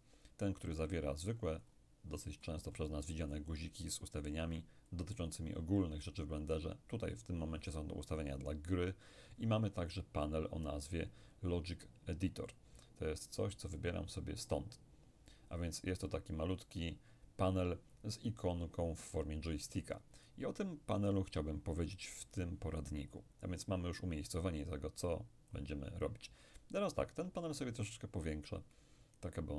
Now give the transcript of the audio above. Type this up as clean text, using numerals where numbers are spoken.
Ten, który zawiera zwykłe, dosyć często przez nas widziane guziki z ustawieniami dotyczącymi ogólnych rzeczy w Blenderze. Tutaj w tym momencie są to ustawienia dla gry i mamy także panel o nazwie Logic Editor. To jest coś, co wybieram sobie stąd. A więc jest to taki malutki panel z ikonką w formie joysticka. I o tym panelu chciałbym powiedzieć w tym poradniku. A więc mamy już umiejscowienie tego, co będziemy robić. Teraz tak, ten panel sobie troszeczkę powiększę, tak aby